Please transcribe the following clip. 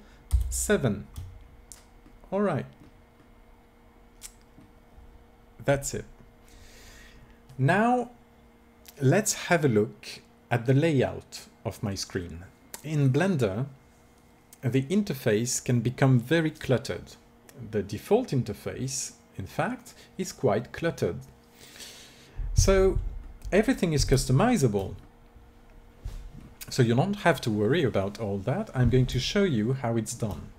7. All right. That's it. Now, let's have a look at the layout of my screen. In Blender, the interface can become very cluttered. The default interface, in fact, is quite cluttered. So everything is customizable. So you don't have to worry about all that. I'm going to show you how it's done.